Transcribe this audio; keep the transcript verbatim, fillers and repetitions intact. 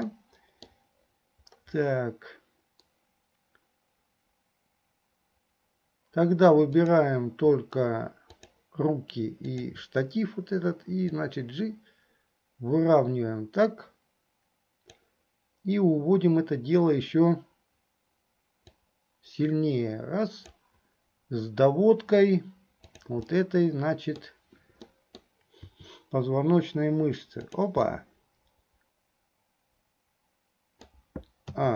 Так. Тогда выбираем только руки и штатив вот этот. И значит G выравниваем так. И уводим это дело еще сильнее. Раз. С доводкой вот этой, значит, позвоночной мышцы. Опа.